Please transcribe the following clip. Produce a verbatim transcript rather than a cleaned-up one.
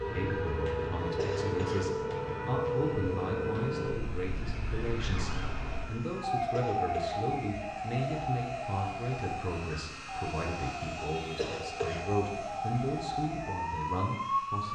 art experiences are open likewise to the greatest creations, and those who travel very slowly may yet make far greater progress, provided they keep always that straight road, than those who, while they run,